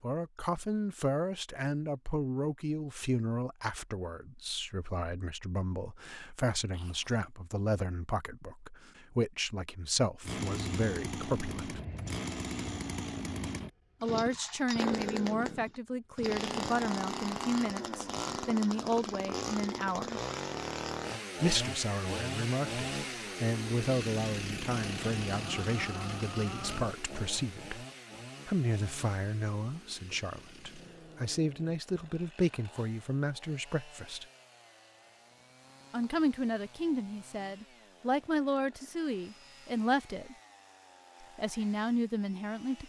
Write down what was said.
"For a coffin first, and a parochial funeral afterwards," replied Mr. Bumble, fastening the strap of the leathern pocketbook, which, like himself, was very corpulent. A large churning may be more effectively cleared of the buttermilk in a few minutes than in the old way in an hour. Mr. Sourland remarked it, and without allowing time for any observation on the good lady's part, proceeded. "Come near the fire, Noah," said Charlotte. "I saved a nice little bit of bacon for you from Master's breakfast." "On coming to another kingdom," he said, "like my lord Tsui, and left it," as he now knew them inherently to